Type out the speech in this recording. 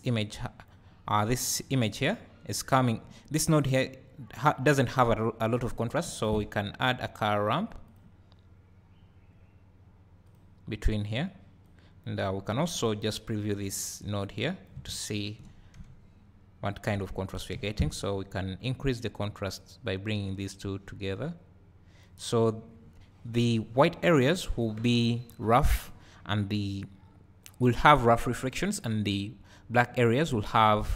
image this image here is coming. This node here doesn't have a lot of contrast, so we can add a color ramp between here, and we can also just preview this node here to see what kind of contrast we're getting. So we can increase the contrast by bringing these two together. So the white areas will be rough and will have rough reflections, and the black areas will have